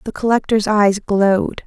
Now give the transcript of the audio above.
The collector's eyes glowed.